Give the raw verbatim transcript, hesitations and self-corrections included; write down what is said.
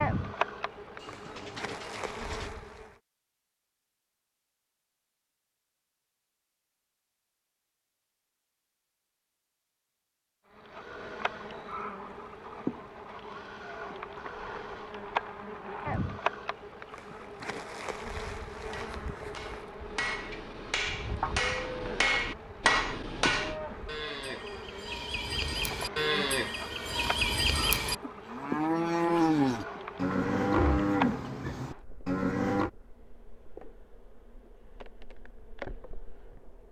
(no speech)